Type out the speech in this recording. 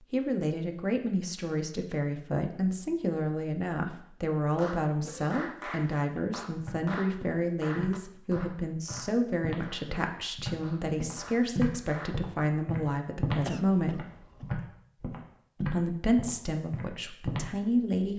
He related a great many stories to Fairyfoot, and, singularly enough, they were all about himself and divers and sundry fairy ladies who had been so very much attached to him that he scarcely expected to find them alive at the present moment, on the bent stem of which a tiny lady